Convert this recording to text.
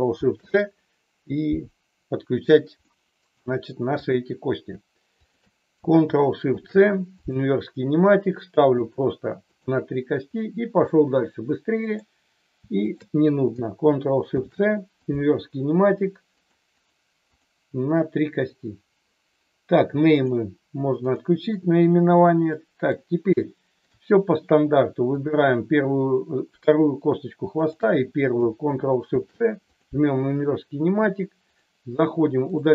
Ctrl-Shift-C и подключать, значит, наши эти кости. Ctrl-Shift-C, Inverse Kinematic, ставлю просто на 3 кости и пошел дальше быстрее и не нудно. Ctrl-Shift-C, Inverse Kinematic на 3 кости. Так, неймы можно отключить, наименование. Так, теперь все по стандарту. Выбираем вторую косточку хвоста и первую, Ctrl-Shift-C, жмем Inverse Kinematic, заходим, удаляем.